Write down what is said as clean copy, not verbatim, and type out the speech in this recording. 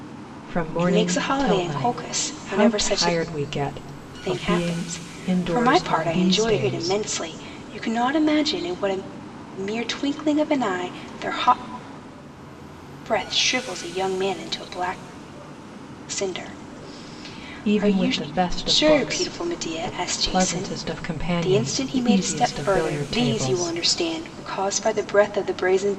From morning it makes a holiday in Colchis whenever such a thing happens. For my part, I enjoyed it immensely. You cannot imagine in what a mere twinkling of an eye their hot breath shrivels a young man into a black cinder. Even with the best of sure, books, beautiful Medea, asked Jason. Of the instant he made a step further, these, you will understand, were caused by the breath of the brazen